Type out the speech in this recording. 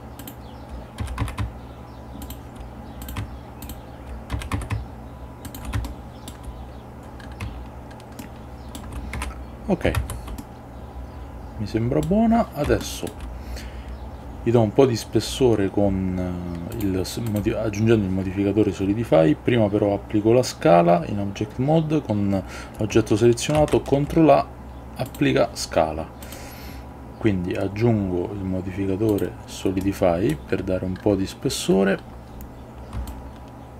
Ok, mi sembra buona. Adesso gli do un po' di spessore con aggiungendo il modificatore Solidify. Prima però applico la scala in Object Mode con l'oggetto selezionato, CTRL A, applica scala. Quindi aggiungo il modificatore Solidify per dare un po' di spessore.